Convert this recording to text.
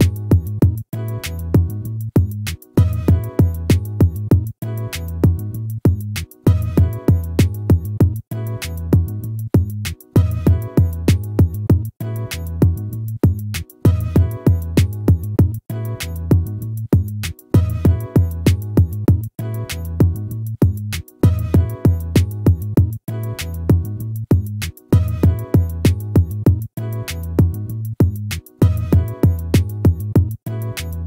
(no speech)